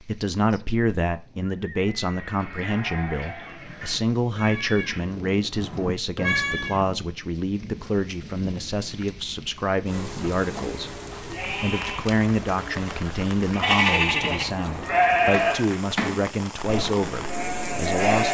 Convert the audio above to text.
It does not appear that, in the debates on the Comprehension Bill, a single High Churchman raised his voice against the clause which relieved the clergy from the necessity of subscribing the Articles, and of declaring the doctrine contained in the homilies to be sound. Light, too, must be reckoned twice over, as a lost